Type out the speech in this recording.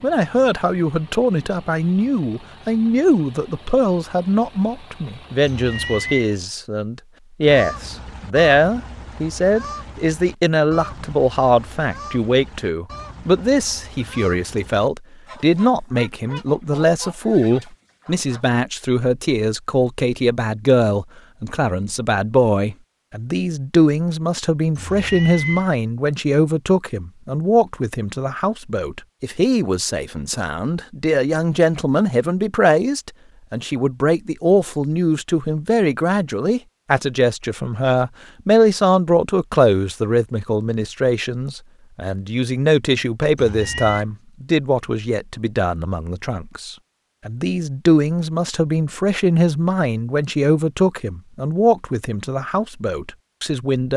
When I heard how you had torn it up, I knew that the pearls had not mocked me. Vengeance was his, and yes, there, he said, is the ineluctable hard fact you wake to. But this, he furiously felt, did not make him look the less a fool. Mrs. Batch, through her tears, called Katy a bad girl, and Clarence a bad boy. And these doings must have been fresh in his mind when she overtook him and walked with him to the houseboat. If he was safe and sound, dear young gentleman, heaven be praised, and she would break the awful news to him very gradually. At a gesture from her, Melisande brought to a close the rhythmical ministrations, and, using no tissue paper this time, did what was yet to be done among the trunks. And these doings must have been fresh in his mind when she overtook him and walked with him to the houseboat. His window